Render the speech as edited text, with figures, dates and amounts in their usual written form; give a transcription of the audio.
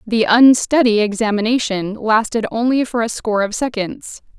The unsteady examination lasted only for a score of seconds.